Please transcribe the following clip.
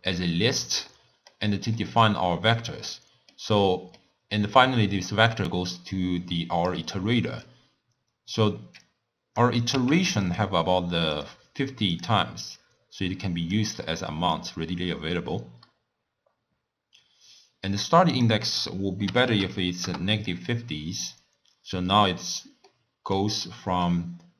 as a list and to define our vectors. So, and finally this vector goes to our iterator. So our iteration have about 50 times, so it can be used as amount readily available. And the starting index will be better if it's -50s. So now it goes from